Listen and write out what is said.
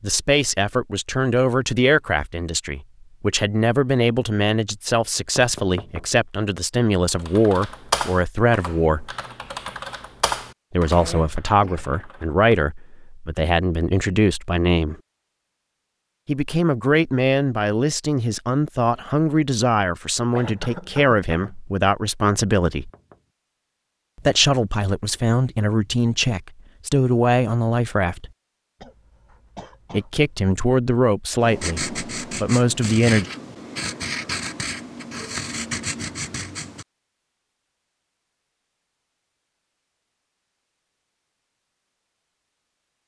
The space effort was turned over to the aircraft industry, which had never been able to manage itself successfully except under the stimulus of war or a threat of war. There was also a photographer and writer, but they hadn't been introduced by name. He became a great man by listing his unthought, hungry desire for someone to take care of him without responsibility. That shuttle pilot was found in a routine check, stowed away on the life raft. It kicked him toward the rope slightly, but most of the energy...